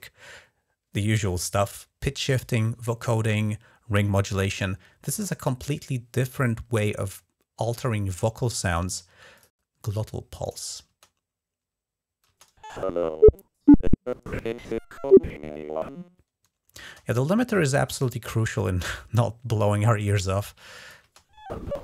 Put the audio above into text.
the usual stuff, pitch shifting, vocoding, ring modulation. This is a completely different way of altering vocal sounds. Glottal pulse. Hello. Yeah, the limiter is absolutely crucial in not blowing our ears off.